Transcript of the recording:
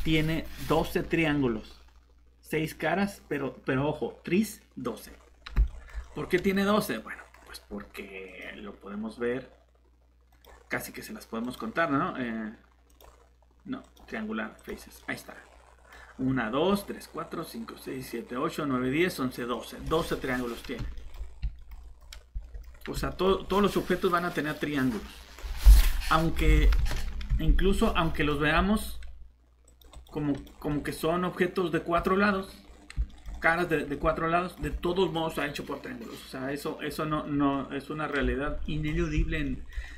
tiene 12 triángulos, 6 caras, pero ojo, tris 12. ¿Por qué tiene 12? Bueno, pues porque lo podemos ver, casi que se las podemos contar, ¿no? No, triangular faces, ahí está. 1, 2, 3, 4, 5, 6, 7, 8, 9, 10, 11, 12. 12 triángulos tiene. O sea, todos los objetos van a tener triángulos. Incluso aunque los veamos como que son objetos de 4 lados, caras de 4 lados, de todos modos está hecho por triángulos. O sea, eso no es una realidad ineludible